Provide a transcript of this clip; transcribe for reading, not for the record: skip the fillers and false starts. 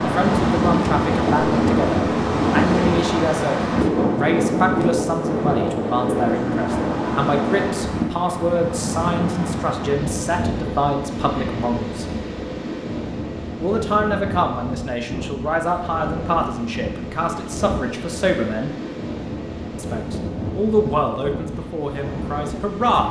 Front of the month traffic are banding together, annually issue their circulars, raise fabulous sums of money to advance their interest, and by grips, passwords, signs and stratagems set and defines public morals. Will the time never come when this nation shall rise up higher than partisanship and cast its suffrage for sober men? Spent. All the world opens before him and cries, "Hurrah!